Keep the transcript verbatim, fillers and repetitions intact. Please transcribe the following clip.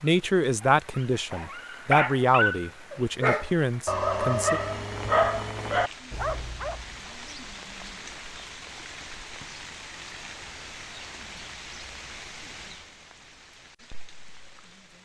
Nature is that condition, that reality, which in appearance consists.